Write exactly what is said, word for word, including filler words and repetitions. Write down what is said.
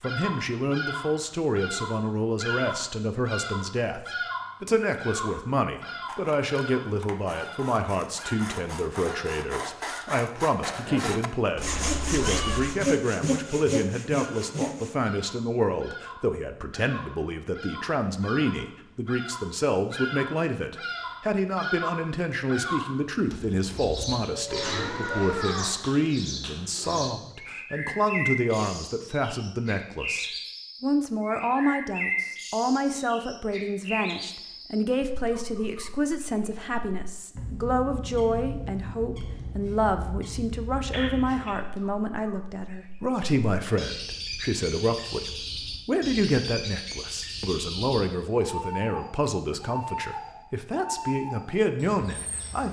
From him she learned the full story of Savonarola's arrest and of her husband's death. It's a necklace worth money, but I shall get little by it, for my heart's too tender for a trader's. I have promised to keep it in pledge. Here was the Greek epigram, which Politian had doubtless thought the finest in the world, though he had pretended to believe that the Transmarini, the Greeks themselves, would make light of it. Had he not been unintentionally speaking the truth in his false modesty, the poor thing screamed and sobbed, and clung to the arms that fastened the necklace. Once more all my doubts, all my self-upbraidings vanished, and gave place to the exquisite sense of happiness, glow of joy and hope and love which seemed to rush over my heart the moment I looked at her. "Rati, my friend," she said abruptly, "where did you get that necklace?" And lowering her voice with an air of puzzled discomfiture, "If that's being a Piagnone, I